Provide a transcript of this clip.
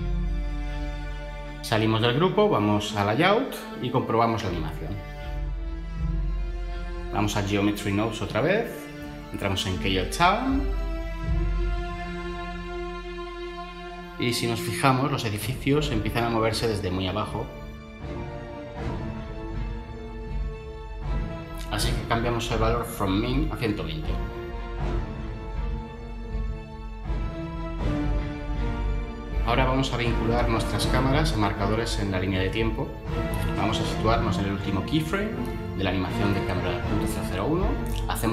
Salimos del grupo, vamos a Layout y comprobamos la animación. Vamos a Geometry Nodes otra vez, entramos en Chaos Town y si nos fijamos los edificios empiezan a moverse desde muy abajo. Así que cambiamos el valor from min a 120. Ahora vamos a vincular nuestras cámaras a marcadores en la línea de tiempo. Vamos a situarnos en el último keyframe de la animación de cámara 0.01.